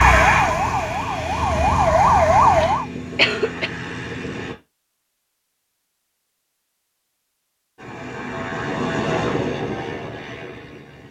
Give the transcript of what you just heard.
(no speech)